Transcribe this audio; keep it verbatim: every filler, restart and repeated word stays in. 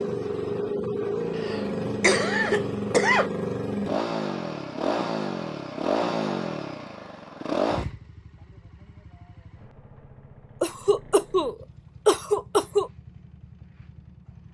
(no speech)